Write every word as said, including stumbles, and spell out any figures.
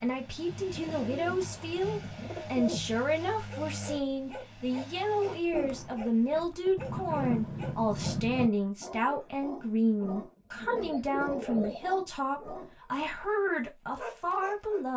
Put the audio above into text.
and I peeked into the widow's field, and sure enough we're seeing the yellow ears of the mildewed corn, all standing stout and green. Coming down from the hilltop, I heard, afar below,